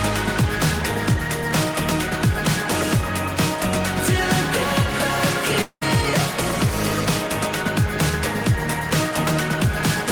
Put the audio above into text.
(no speech)